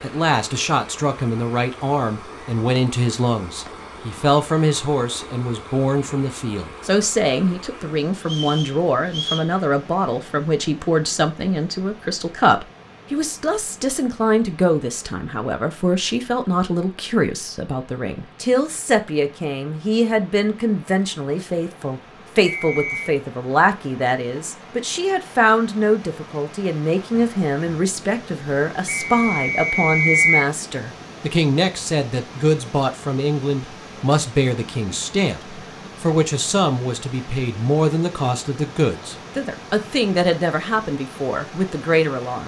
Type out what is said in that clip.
At last, a shot struck him in the right arm and went into his lungs. He fell from his horse and was borne from the field. So saying, he took the ring from one drawer and from another a bottle from which he poured something into a crystal cup. He was less disinclined to go this time, however, for she felt not a little curious about the ring. Till Sepia came, he had been conventionally faithful. Faithful with the faith of a lackey, that is, but she had found no difficulty in making of him, in respect of her, a spy upon his master. The king next said that goods bought from England must bear the king's stamp, for which a sum was to be paid more than the cost of the goods. Thither, a thing that had never happened before, with the greater alarm.